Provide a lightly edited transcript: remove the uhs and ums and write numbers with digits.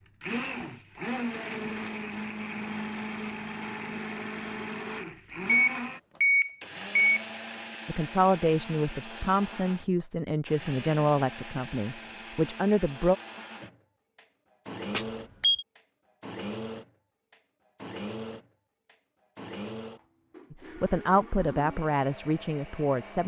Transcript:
The consolidation with the Thomson Houston interests in the General Electric Company, which under the with an output of apparatus reaching towards